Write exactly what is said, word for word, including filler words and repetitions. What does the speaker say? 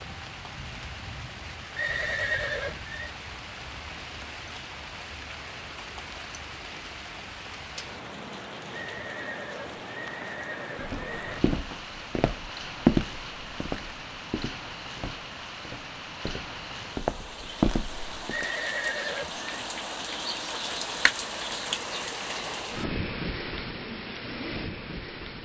(no speech)